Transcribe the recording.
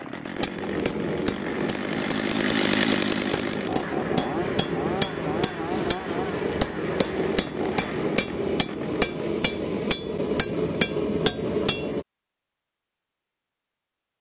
(no speech)